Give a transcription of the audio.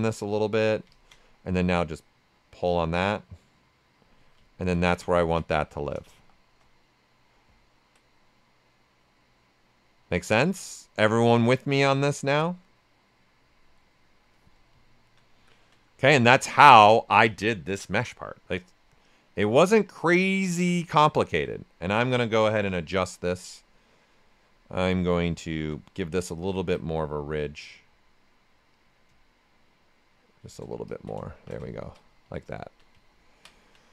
this a little bit, and then now just pull on that, and then that's where I want that to live. Make sense? Everyone with me on this now? Okay, and that's how I did this mesh part. Like, it wasn't crazy complicated. And I'm going to go ahead and adjust this. I'm going to give this a little bit more of a ridge. Just a little bit more. There we go. Like that.